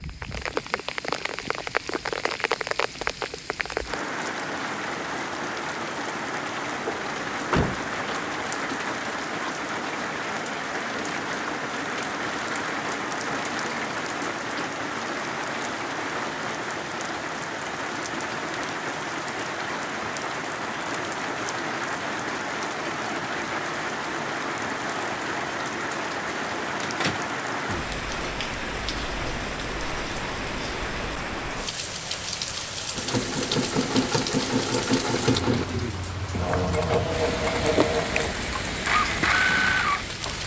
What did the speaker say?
(no speech)